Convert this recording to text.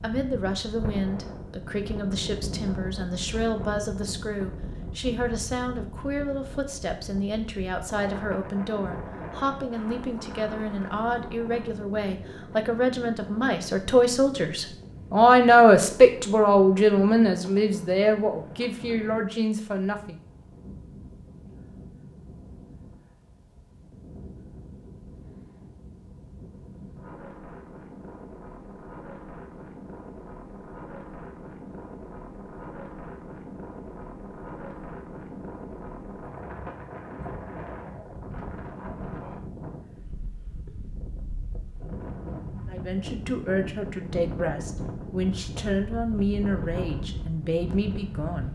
Amid the rush of the wind, the creaking of the ship's timbers, and the shrill buzz of the screw, she heard a sound of queer little footsteps in the entry outside of her open door, hopping and leaping together in an odd, irregular way, like a regiment of mice or toy soldiers. "I know a spectable old gentleman as lives there what'll give you lodgings for nothing." I ventured to urge her to take rest, when she turned on me in a rage and bade me be gone.